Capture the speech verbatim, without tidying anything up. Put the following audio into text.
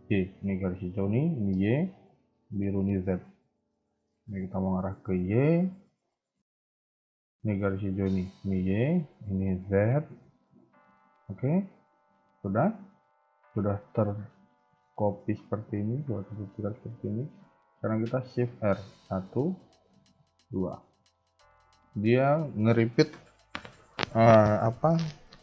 Y. Ini garis hijau nih, ini Y, biru ini Z. Ini kita mengarah ke Y. Ini garis hijau nih, ini Y, ini Z. Oke, sudah, sudah tercopy seperti ini, sudah tercopy seperti ini. Sekarang kita shift R, satu, dua. Dia nge-repeat uh, apa